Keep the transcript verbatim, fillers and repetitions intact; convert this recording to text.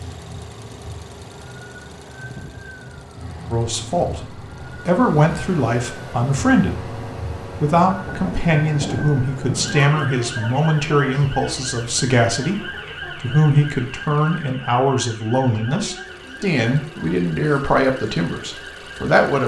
Gross fault. Ever went through life unfriended, without companions to whom he could stammer his momentary impulses of sagacity, to whom he could turn in hours of loneliness? Dan, we didn't dare pry up the timbers, for that would have